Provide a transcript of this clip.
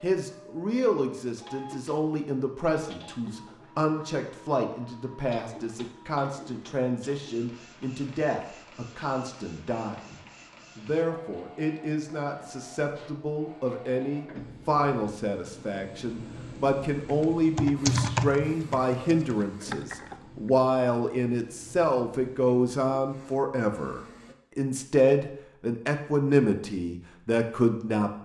His real existence is only in the present, whose unchecked flight into the past is a constant transition into death, a constant dying. Therefore, it is not susceptible of any final satisfaction, but can only be restrained by hindrances, while in itself it goes on forever. Instead, an equanimity that could not